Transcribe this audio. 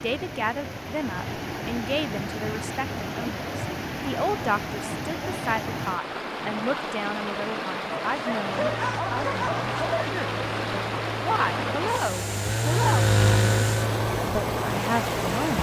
David gathered them up and gave them to their respective owners. The old doctor stood beside the cot and looked down on the little one. I've known. Why? Hello. But I have known.